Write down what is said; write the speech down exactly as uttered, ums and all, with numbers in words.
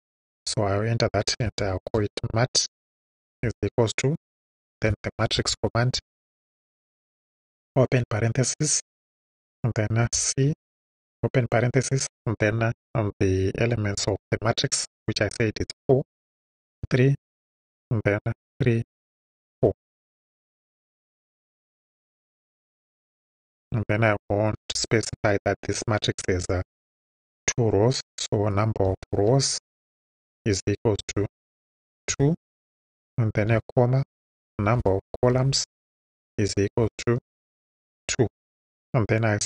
So I'll enter that and I'll call it mat is equals to, then the matrix command, open parenthesis, and then uh, C, open parenthesis, and then uh, on the elements of the matrix, which I said is four, three, and then uh, three, four. And then I want to specify that this matrix is uh, two rows, so number of rows is equals to two, and then a comma, number of columns is equal to two, and then I